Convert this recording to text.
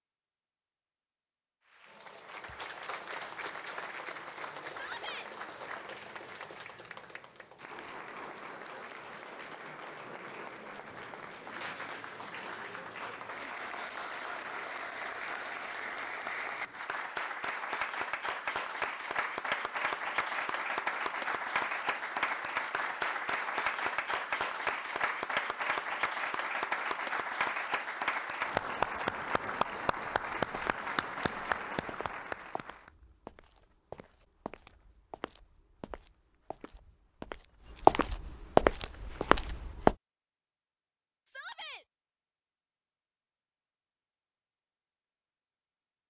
(no speech)